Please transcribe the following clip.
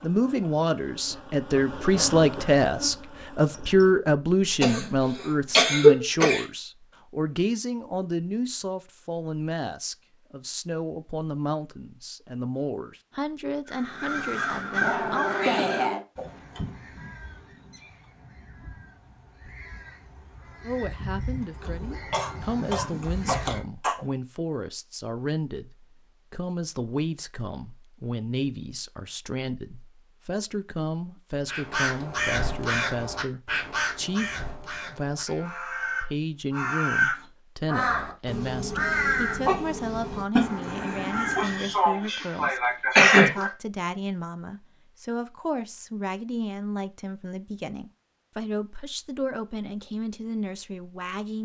The moving waters, at their priest-like task of pure ablution round earth's human shores, or gazing on the new soft fallen mask of snow upon the mountains and the moors. Hundreds and hundreds of them all day. Oh, what happened to Freddy? Come as the winds come when forests are rended. Come as the waves come when navies are stranded. Faster come, faster come, faster and faster. Chief, vassal, page and groom, tenant and master. He took Marcella upon his knee and ran his fingers through her curls as he talked to Daddy and Mama. So of course, Raggedy Ann liked him from the beginning. Fido pushed the door open and came into the nursery wagging